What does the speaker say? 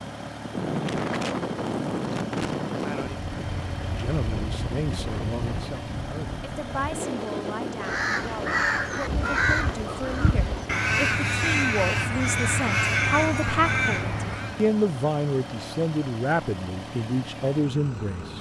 Gentleman staying so long itself. If the bison bull lie down and wallow, what will the herd do for a leader? If the teen wolf lose the scent, how will the pack hold? He and the vine were descended rapidly to each other's embrace.